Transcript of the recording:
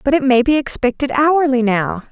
But it may be expected hourly now.